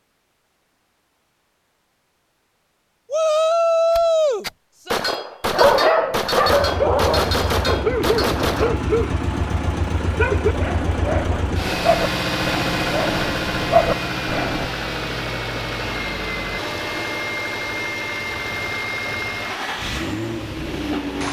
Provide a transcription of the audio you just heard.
Woo!